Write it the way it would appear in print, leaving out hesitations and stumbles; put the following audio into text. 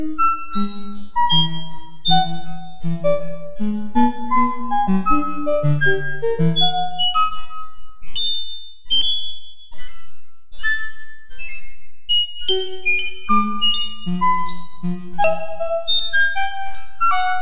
(no speech)